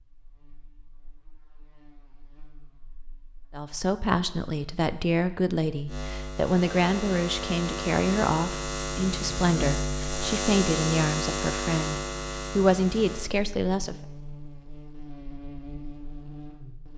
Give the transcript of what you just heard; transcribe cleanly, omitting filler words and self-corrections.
Herself so passionately to that dear, good lady, that when the grand barouche came to carry her off into splendour, she fainted in the arms of her friend, who was indeed scarcely less